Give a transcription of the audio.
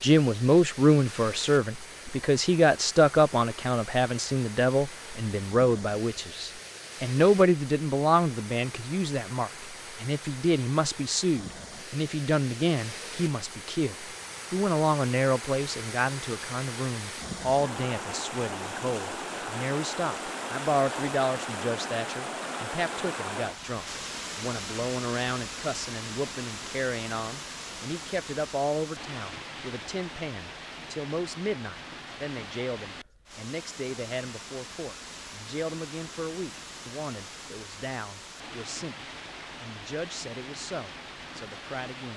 Jim was most ruined for a servant, because he got stuck up on account of having seen the devil and been rode by witches. And nobody that didn't belong to the band could use that mark, and if he did, he must be sued, and if he done it again, he must be killed. He went along a narrow place and got into a kind of room, all damp and sweaty and cold, and there we stopped. I borrowed $3 from Judge Thatcher, and Pap took it and got drunk. Went a-blowing around and cussing and whooping and carrying on, and he kept it up all over town with a tin pan till most midnight. Then they jailed him, and next day they had him before court, and jailed him again for a week. The wanted that was down was simple, and the judge said it was so they cried again.